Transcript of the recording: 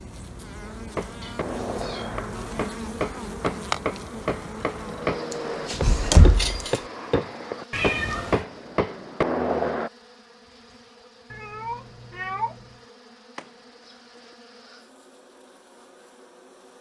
(no speech)